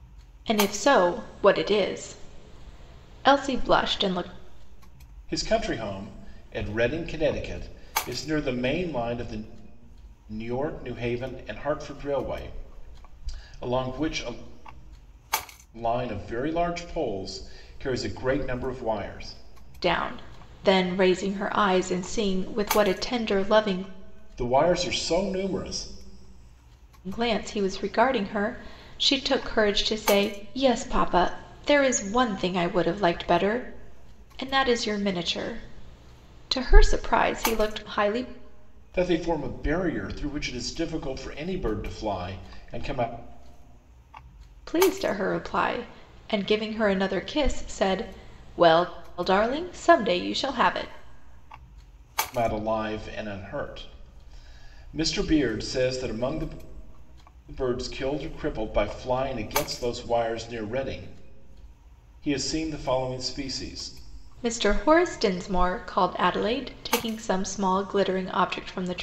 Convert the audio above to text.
And if so, what it is. Elsie blushed and looked. His country home at Redding, Connecticut is near the main line of the New York, New Haven, and Hartford Railway, along which a line of very large poles carries a great number of wires. Down, then raising her eyes and seeing with what a tender, loving the wires are so numerous glance he was regarding her, she took courage to say, "Yes, Papa, there is one thing I would have liked better, and that is your miniature." To her surprise, he looked highly that they form a barrier through which it is difficult for any bird to fly and come out. Pleased at her reply, and giving her another kiss, said, "Well, darling, someday you shall have it." Come out alive and unhurt. Mr. Beard says that among the birds killed or crippled by flying against those wires near Redding, he has seen the following species. Mr. Horace Dinsmore called Adelaide, taking some small glittering object from the